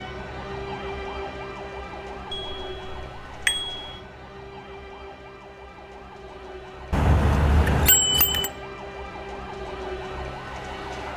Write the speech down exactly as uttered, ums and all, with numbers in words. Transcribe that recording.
(no speech)